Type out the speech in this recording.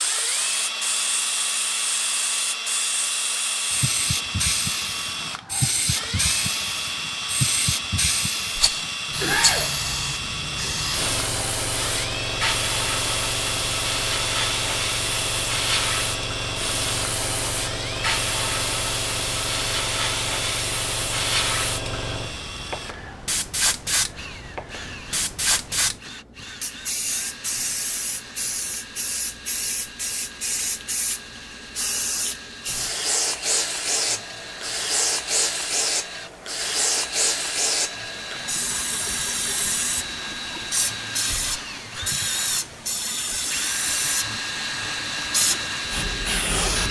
(no speech)